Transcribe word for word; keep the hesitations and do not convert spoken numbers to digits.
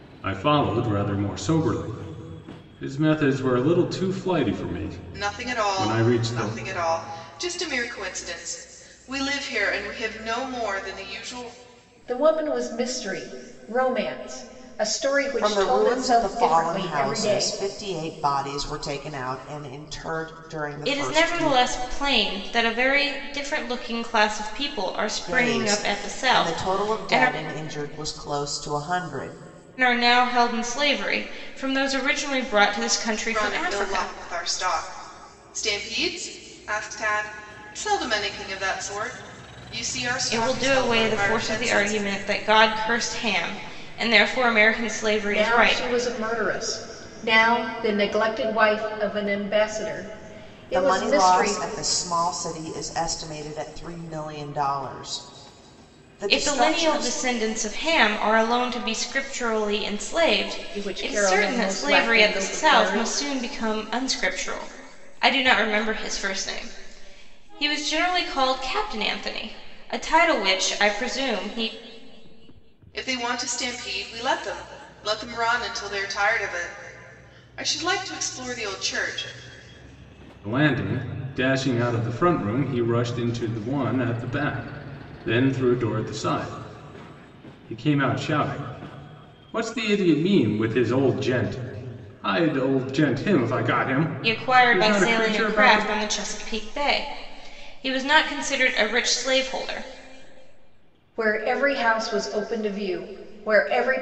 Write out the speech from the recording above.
I followed rather more soberly. His methods were a little too flighty for me. Nothing at all. When I reached the... Nothing at all. Just a mere coincidence. We live here and we have no more than the usual... The woman was mystery, romance, a story which From the told ruins itself of the fallen houses, fifty-eight bodies were taken out and interred during the It first is nevertheless week. plain that a very different-looking class of people are springing Days, up at the South. And the total of dead and, are, and injured was close to a hundred. And are now held in slavery from those originally brought to this country from Africa. With our stock. Stampedes? asked Tad. Seldom anything of that sort. You see, our stock It will do away the force of the argument that God cursed Ham, and therefore American slavery now is right. Now she was a murderess. Now the neglected wife of an ambassador. It the was money mystery. loss at the small city is estimated at three million dollars. The if the lineal descendants of Ham are alone to be scripturally enslaved, it is certain that slavery at the South must soon become unscriptural. I do not remember his first name. He was generally called Captain Anthony, a title which, I presume, he... If they want to stampede, we let them. Let them run until they are tired of it. I should like to explore the old church. Landing, dashing out of the front room, he rushed into the one at the back. Then through a door at the side. He came out shouting, "What's the idiot mean with his old gent? I'd old gent him if I got him." He acquired by sailing a craft on the Chesapeake Bay. He was not considered a rich slaveholder. Where every house was open to view, where every